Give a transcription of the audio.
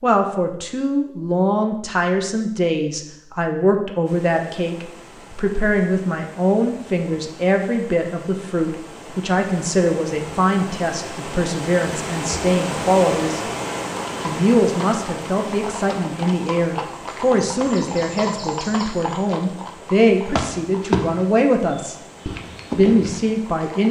Well, for 2 long, tiresome days, I worked over that cake, preparing with my own fingers every bit of the fruit, which I consider was a fine test of perseverance and staying qualities. The mules must have felt the excitement in the air, for as soon as their heads were turned toward home, they proceeded to run away with us. Been received by